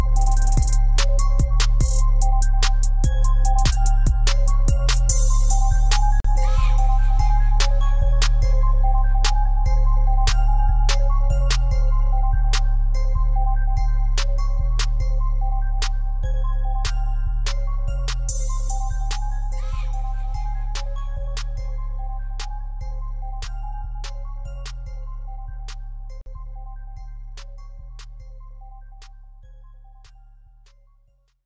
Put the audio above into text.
(no speech)